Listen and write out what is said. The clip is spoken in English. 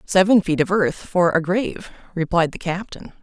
7 feet of earth for a grave," replied the captain.